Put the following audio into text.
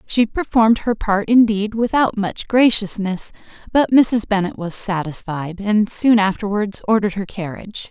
She performed her part indeed without much graciousness, but Mrs. Bennet was satisfied, and soon afterwards ordered her carriage.